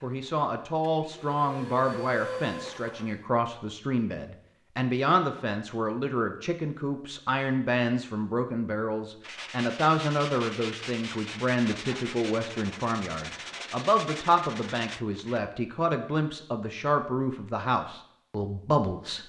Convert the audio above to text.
for he saw a tall, strong, barbed wire fence stretching across the stream bed, and beyond the fence were a litter of chicken coops, iron bands from broken barrels, and 1,000 other of those things which brand the typical western farmyard. Above the top of the bank to his left, he caught a glimpse of the sharp roof of the house. Bubbles.